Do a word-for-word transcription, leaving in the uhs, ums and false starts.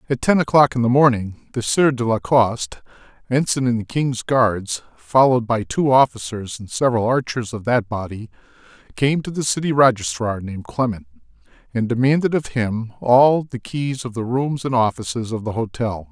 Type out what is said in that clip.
At ten o'clock in the morning, the Sieur de Lacoste, ensign in the King's Guards, followed by two officers and several archers of that body, came to the city registrar named Clement, and demanded of him all the keys of the rooms and offices of the hotel.